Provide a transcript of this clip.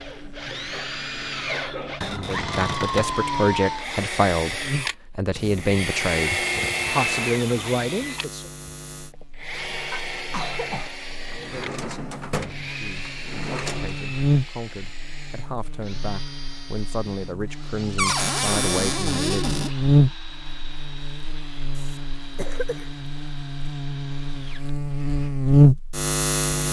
that the desperate project had failed, and that he had been betrayed. Possibly in his writings, but... Conquered, had half turned back, when suddenly the rich crimson died away from her lips.